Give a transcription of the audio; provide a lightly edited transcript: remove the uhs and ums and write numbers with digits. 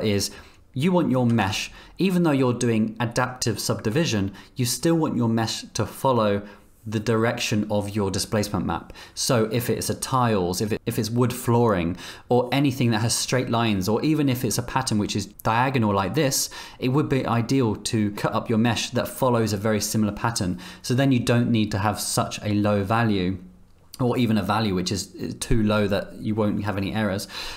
is you want your mesh, even though you're doing adaptive subdivision, you still want your mesh to follow the direction of your displacement map. So if it's a tiles, if it's wood flooring, or anything that has straight lines, or even if it's a pattern which is diagonal like this, it would be ideal to cut up your mesh that follows a very similar pattern. So then you don't need to have such a low value, or even a value which is too low that you won't have any errors.